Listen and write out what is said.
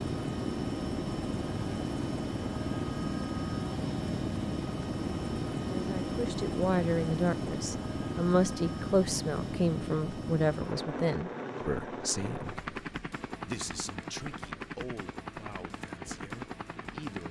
Pushed it wider in the darkness. A musty, close smell came from whatever was within. We're seeing. This is some tricky old cloud fence here. Either